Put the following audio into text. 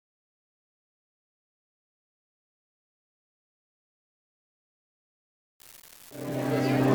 (no speech)